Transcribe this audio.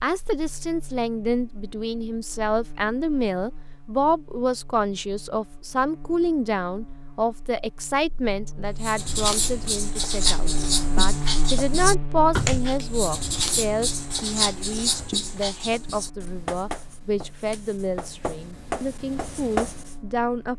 As the distance lengthened between himself and the mill, Bob was conscious of some cooling down of the excitement that had prompted him to set out. But he did not pause in his walk till he had reached the head of the river which fed the mill stream. Looking full down a